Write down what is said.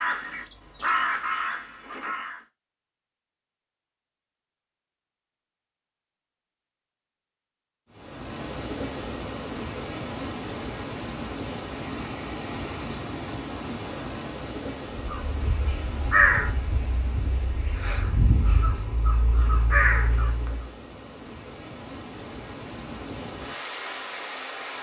(no speech)